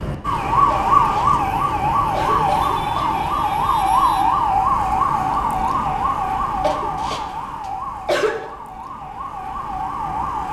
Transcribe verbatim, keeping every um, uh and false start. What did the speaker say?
(no speech)